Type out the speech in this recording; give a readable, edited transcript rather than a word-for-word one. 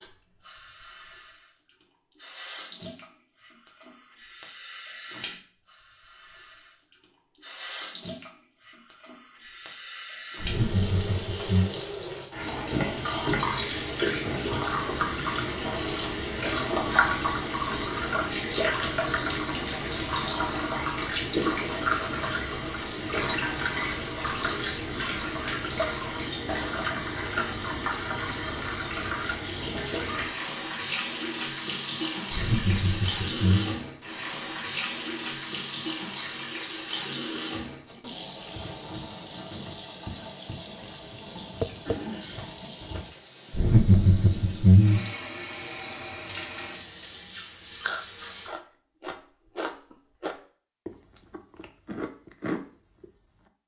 (no speech)